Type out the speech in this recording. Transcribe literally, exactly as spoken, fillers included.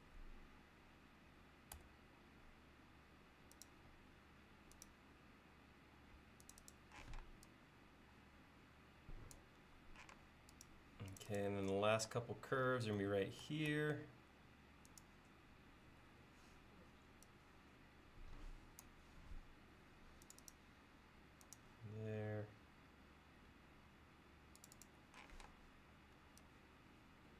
Okay, and then the last couple curves are going to be right here. There.